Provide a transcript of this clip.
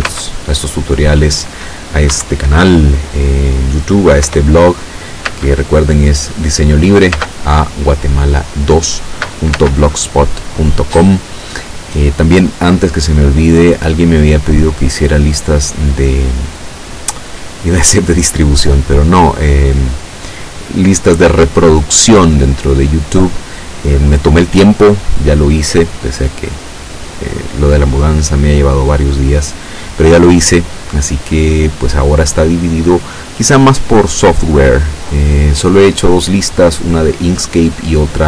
estos tutoriales a este canal en YouTube, a este blog, que recuerden es Diseño Libre a guatemala2.blogspot.com. También, antes que se me olvide, alguien me había pedido que hiciera listas de, iba a decir de distribución, pero no, listas de reproducción dentro de YouTube. Me tomé el tiempo, ya lo hice, pese a que lo de la mudanza me ha llevado varios días, pero ya lo hice. Así que pues ahora está dividido quizá más por software. Solo he hecho 2 listas, una de Inkscape y otra